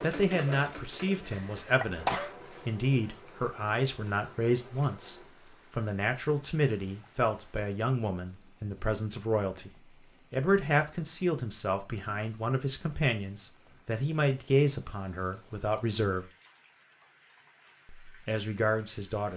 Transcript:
That they had not perceived him was evident. Indeed, her eyes were not raised once, from the natural timidity felt by a young woman in the presence of royalty. Edward half concealed himself behind one of his companions, that he might gaze upon her without reserve, as regards his daughter.